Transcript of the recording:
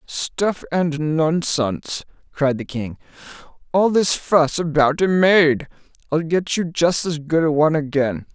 "Stuff and nonsense!" cried the king. "All this fuss about a maid! I'll get you just as good a one again.